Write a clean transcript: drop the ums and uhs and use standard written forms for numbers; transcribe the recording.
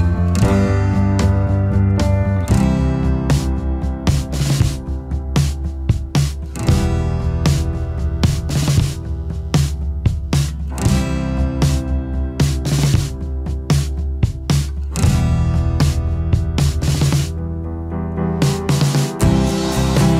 (no speech)